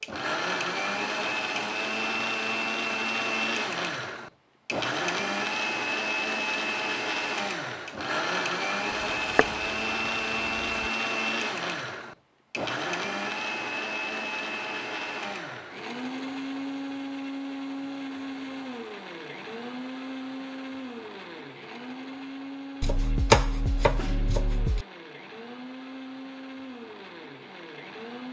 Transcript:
(no speech)